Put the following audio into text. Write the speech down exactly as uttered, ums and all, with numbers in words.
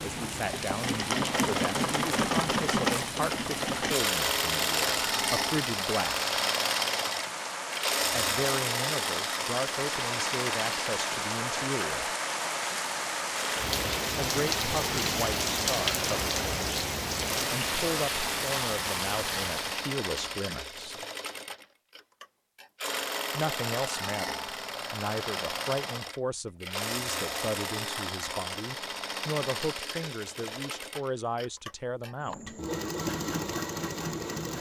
as we sat down and reached for them, he was conscious of a heart-fixed coldness in the air, a frigid black. At varying intervals, dark openings gave access to the interior. A great puckered white star covered the earth, and pulled up the corner of the mouth in a fearless grimace. Nothing else mattered, neither the frightening force of the news that thudded into his body, nor the hooked fingers that reached for his eyes to tear them out.